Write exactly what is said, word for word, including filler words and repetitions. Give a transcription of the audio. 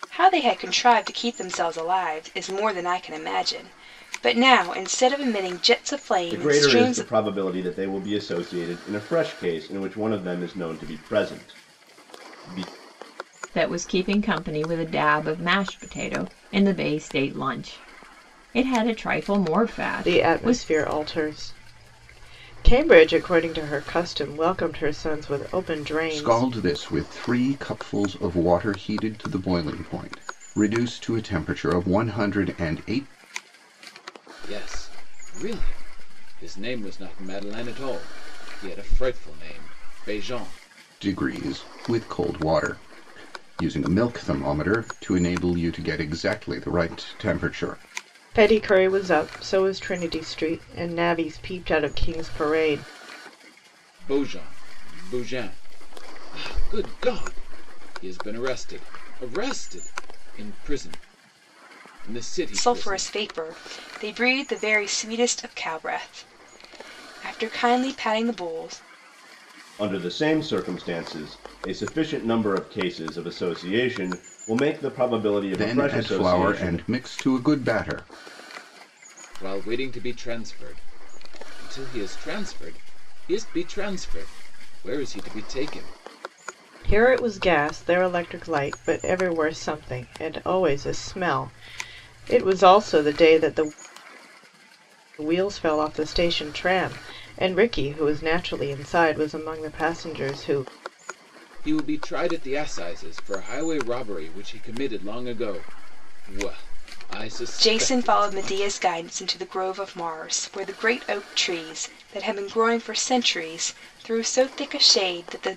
How they had contrived to keep themselves alive is more than I can imagine. But now, instead of emitting jets of flame and streams... The greater is the probability that they will be associated in a fresh case in which one of them is known to be present. Be that was keeping company with a dab of mashed potato in the Bay State lunch. It had a trifle more fat. The atmosphere alters. Cambridge, according to her custom, welcomed her sons with open drains. Scald this with three cupfuls of water heated to the boiling point. Reduce to a temperature of one hundred eight. Yes, really. His name was not Madeleine at all. He had a frightful name, Bejan. Degrees with cold water, using a milk thermometer to enable you to get exactly the right temperature. Petty Curry was up, so was Trinity Street, and navvies peeped out of King's Parade. Beaujean. Beaujean. Ah, good God! He has been arrested. Arrested! In prison. In the city sulphurous prison. Vapor. They breathed the very sweetest of cow breath. After kindly patting the bulls... Under the same circumstances, a sufficient number of cases of association will make the probability of then a fresh add association... flour and mix to a good batter. While waiting to be transferred. Until he is transferred, he is to be transferred. Where is he to be taken? Here it was gas, there electric light, but everywhere something, and always a smell. It was also the day that the wheels fell off the station tram, and Ricky, who was naturally inside, was among the passengers who... He will be tried at the assizes for a highway robbery which he committed long ago. Well, I suspect... Jason followed Medea's guidance into the Grove of Mars, where the great oak trees, that had been growing for centuries, threw so thick a shade that the